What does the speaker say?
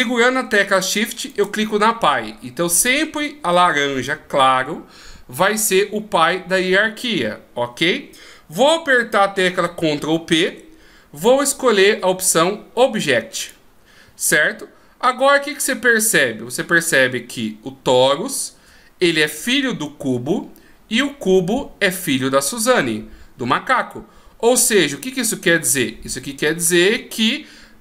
Segurando a tecla Shift, eu clico na Pi. Então sempre a laranja, claro, vai ser o pai da hierarquia, ok? Vou apertar a tecla Ctrl P, vou escolher a opção Object, certo? Agora o que você percebe? Você percebe que o Torus, ele é filho do cubo e o cubo é filho da Suzane, do macaco. Ou seja, o que isso quer dizer? Isso aqui quer dizer que